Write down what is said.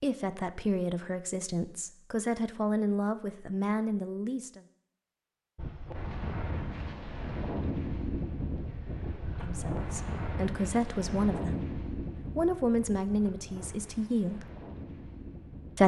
If at that period of her existence, Cosette had fallen in love with a man in the least of themselves, and Cosette was one of them. One of woman's magnanimities is to yield.